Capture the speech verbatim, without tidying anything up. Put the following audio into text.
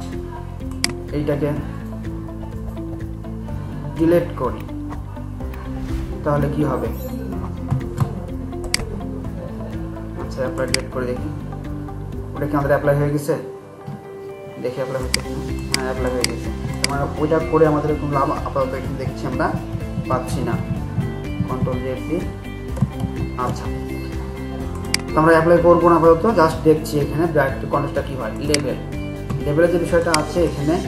এইটাকে ডিলিট করি তাহলে কি হবে? আচ্ছা অ্যাপ্লাই ডিলিট করে দেখি, ওটা কি আমাদের অ্যাপ্লাই হয়ে গেছে? দেখি অ্যাপ্লাই হচ্ছে, হ্যাঁ অ্যাপ্লাই হয়ে গেছে। মানে ওইটা করে আমাদের কোনো লাভ আপাতত এখানে দেখছি আমরা পাচ্ছি না। কন্ট্রোল জেড দি। আচ্ছা তো আমরা অ্যাপ্লাই করবো না আপাতত, জাস্ট দেখছি এখানে ব্রাইট কন্ট্রাস্টটা কী হয়। লেভেল লেভেলের যে বিষয়টা আছে এখানে